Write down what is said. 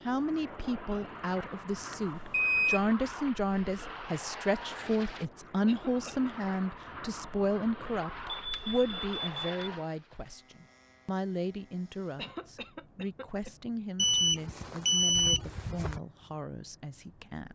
How many people out of this suit Jarndyce and Jarndyce has stretched forth its unwholesome hand to spoil and corrupt, would be a very wide question. My lady interrupts, requesting him to miss as many of the formal horrors as he can.